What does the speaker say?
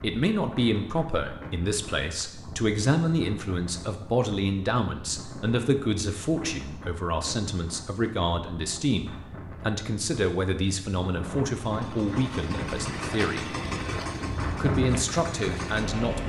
It may not be improper, in this place, to examine the influence of bodily endowments and of the goods of fortune over our sentiments of regard and esteem, and to consider whether these phenomena fortify or weaken the present theory. Could be instructive and not